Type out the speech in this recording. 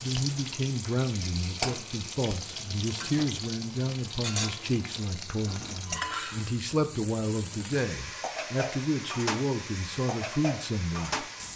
Then he became drowned in neglected thoughts, and his tears ran down upon his cheeks like cold water. And he slept a while of the day, after which he awoke and sought of food somewhere.